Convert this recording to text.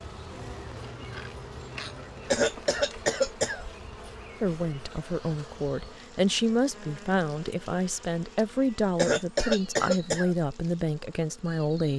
Her went of her own accord, and she must be found if I spend every dollar of the pittance I have laid up in the bank against my old age.